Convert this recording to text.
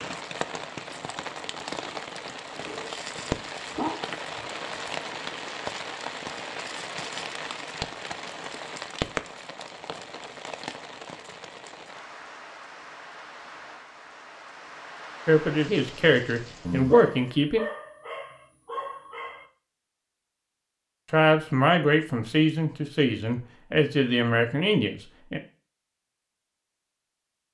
Interpreted his character in work in keeping. Tribes migrate from season to season, as did the American Indians.